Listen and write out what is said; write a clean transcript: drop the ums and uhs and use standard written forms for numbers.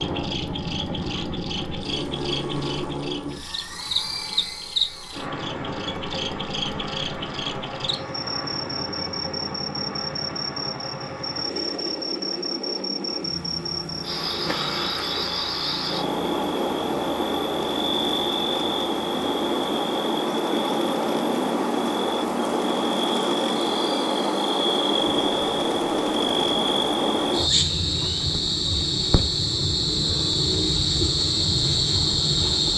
(no speech)